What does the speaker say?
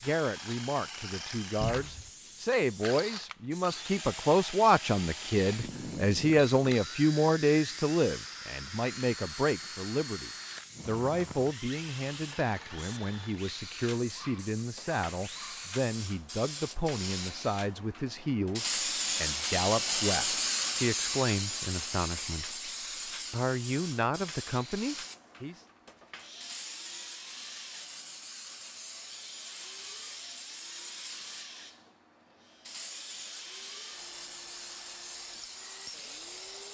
Garrett remarked to the two guards. "Say, boys, you must keep a close watch on the kid, as he has only a few more days to live and might make a break for liberty." The rifle being handed back to him when he was securely seated in the saddle, then he dug the pony in the sides with his heels and galloped west. He exclaimed in astonishment, "Are you not of the company?"